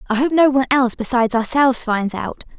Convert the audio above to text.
I hope no one else besides ourselves finds out.